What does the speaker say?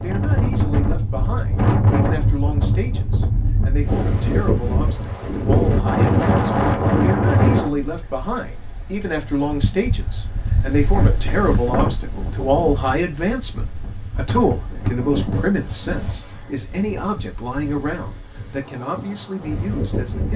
They are not easily left behind, even after long stages, and they form a terrible obstacle to all high advancement. They are not easily left behind, even after long stages, and they form a terrible obstacle to all high advancement. A tool, in the most primitive sense, is any object lying around that can obviously be used as an